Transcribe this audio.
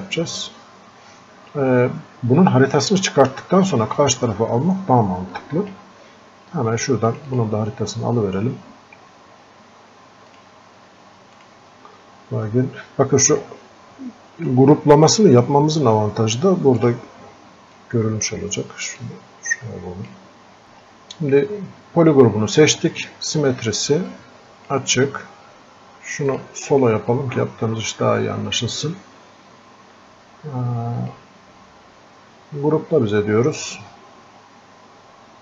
yapacağız. Bunun haritasını çıkarttıktan sonra karşı tarafa almak daha mantıklı. Hemen şuradan bunun da haritasını alıverelim. Bakın şu gruplamasını yapmamızın avantajı da burada görülmüş olacak. Şöyle olur. Şimdi poli grubunu seçtik. Simetrisi açık. Şunu solo yapalım ki yaptığımız iş daha iyi anlaşılsın. Grupla bize diyoruz.